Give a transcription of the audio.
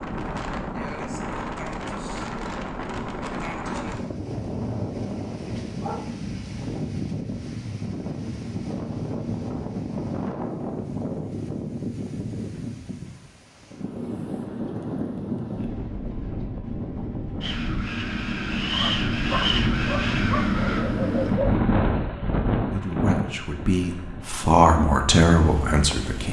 Would be far more terrible, answered the king.